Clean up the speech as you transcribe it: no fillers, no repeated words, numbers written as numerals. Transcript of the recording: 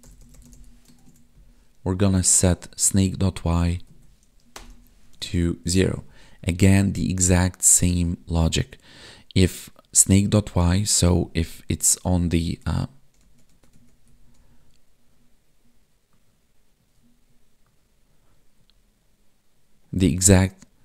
we're gonna set snake.y to 0. Again, the exact same logic. If snake.y, so if it's on the exact